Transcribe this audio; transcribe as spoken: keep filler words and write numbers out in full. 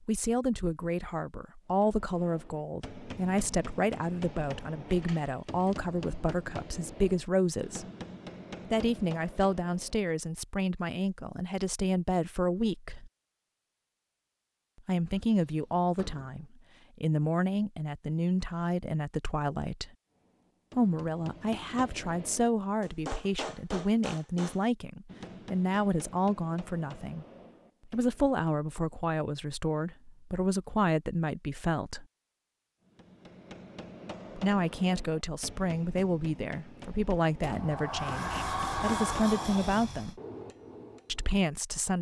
We sailed into a great harbor, all the color of gold, and I stepped right out of the boat on a big meadow, all covered with buttercups as big as roses. That evening I fell downstairs and sprained my ankle and had to stay in bed for a week. I am thinking of you all the time, in the morning and at the noontide and at the twilight. Oh, Marilla, I have tried so hard to be patient and to win Anthony's liking, and now it has all gone for nothing. It was a full hour before quiet was restored, but it was a quiet that might be felt. Now I can't go till spring, but they will be there, for people like that never change. That is the splendid thing about them. Pants to Sunday.